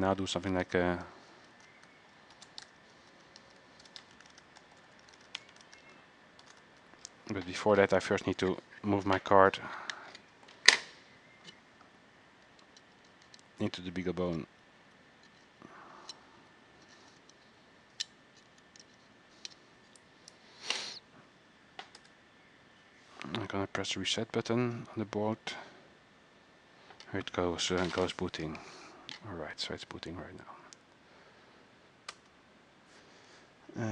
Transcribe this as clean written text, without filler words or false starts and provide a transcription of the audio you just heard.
Now do something like but before that I first need to move my card into the BeagleBone. I'm gonna press the reset button on the board. Here it goes booting. Alright, so it's booting right now.